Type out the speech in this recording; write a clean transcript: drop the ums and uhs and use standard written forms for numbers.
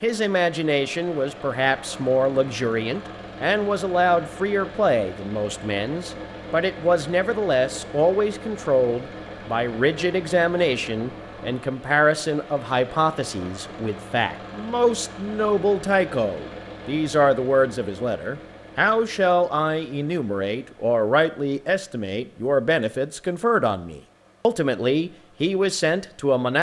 His imagination was perhaps more luxuriant and was allowed freer play than most men's, but it was nevertheless always controlled by rigid examination and comparison of hypotheses with fact. Most noble Tycho, these are the words of his letter, how shall I enumerate or rightly estimate your benefits conferred on me? Ultimately, he was sent to a monastic